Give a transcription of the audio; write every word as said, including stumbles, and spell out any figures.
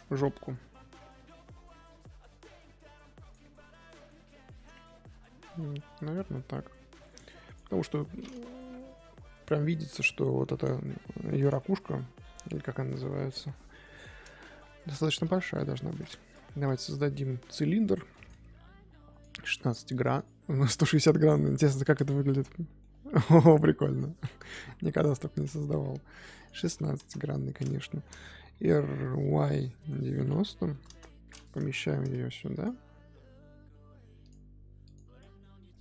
жопку. Наверное, так. Потому что прям видится, что вот эта ее ракушка, или как она называется, достаточно большая должна быть. Давайте создадим цилиндр. шестнадцать грамм. сто шестьдесят грамм. Интересно, как это выглядит. О, прикольно. Никогда столько не создавал. шестнадцатигранный, конечно. эр уай девяносто. Помещаем ее сюда.